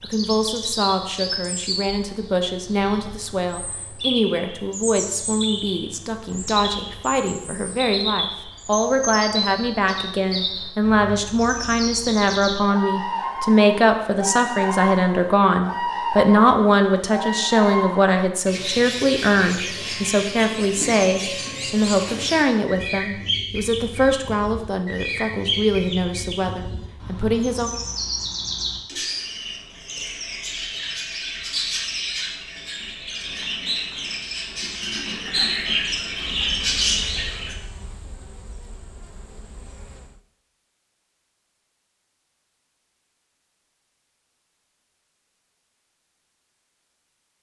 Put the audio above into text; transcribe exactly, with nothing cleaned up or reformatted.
A convulsive sob shook her, and she ran into the bushes, now into the swale, anywhere to avoid the swarming bees, ducking, dodging, fighting for her very life. All were glad to have me back again, and lavished more kindness than ever upon me, to make up for the sufferings I had undergone. But not one would touch a shilling of what I had so cheerfully earned, and so carefully saved, in the hope of sharing it with them. It was at the first growl of thunder that Freckles really had noticed the weather, and putting his arm...